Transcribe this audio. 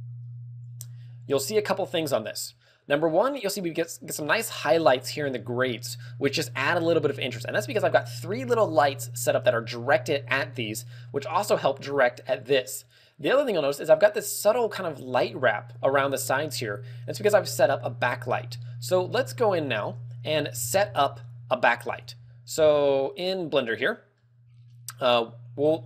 You'll see a couple things on this. Number one, you'll see we get some nice highlights here in the grades, which just add a little bit of interest. And that's because I've got 3 little lights set up that are directed at these, which also help direct at this. The other thing you'll notice is I've got this subtle kind of light wrap around the sides here. It's because I've set up a backlight. So let's go in now and set up a backlight. So in Blender here, we'll